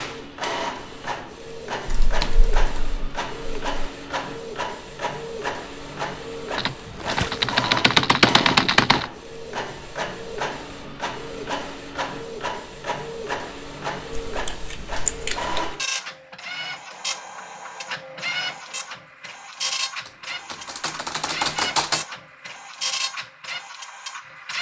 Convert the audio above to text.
(no speech)